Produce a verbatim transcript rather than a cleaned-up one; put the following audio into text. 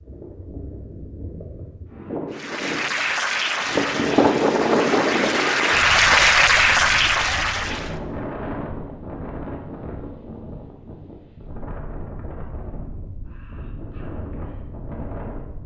(no speech)